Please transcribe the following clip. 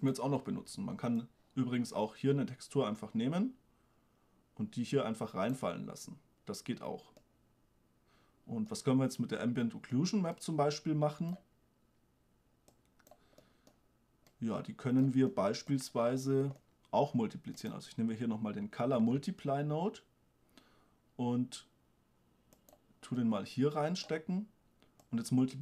wir jetzt auch noch benutzen. Man kann übrigens auch hier eine Textur einfach nehmen und die hier einfach reinfallen lassen. Das geht auch. Und was können wir jetzt mit der Ambient Occlusion Map zum Beispiel machen? Ja, die können wir beispielsweise auch multiplizieren. Also ich nehme hier nochmal den Color Multiply Node und tue den mal hier reinstecken. Und jetzt multipliziere